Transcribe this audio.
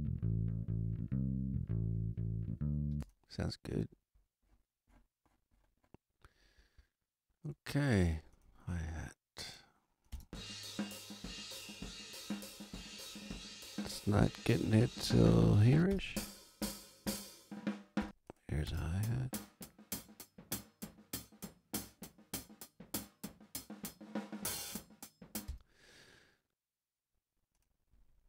Sounds good. Okay, hi-hat. It's not getting it till here-ish. Here's a hi-hat.